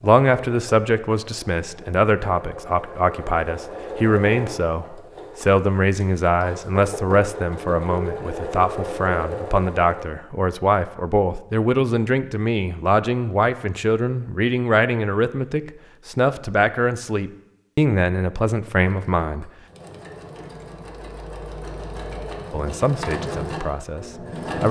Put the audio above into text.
Long after the subject was dismissed and other topics occupied us, he remained so, seldom raising his eyes, unless to rest them for a moment with a thoughtful frown upon the doctor, or his wife, or both. Their victuals and drink to me, lodging, wife and children, reading, writing, and arithmetic, snuff, tobacco, and sleep. Being then in a pleasant frame of mind, in some stages of the process,